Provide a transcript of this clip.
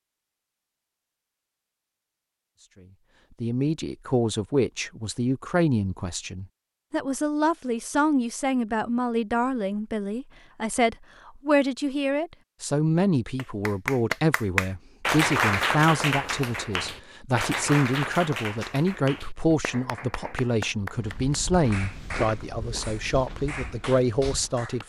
the immediate cause of which was the Ukrainian question. "That was a lovely song you sang about Molly Darling, Billy," I said. "Where did you hear it?" So many people were abroad everywhere, busy in 1,000 activities, that it seemed incredible that any great proportion of the population could have been slain. Cried the other so sharply that the grey horse started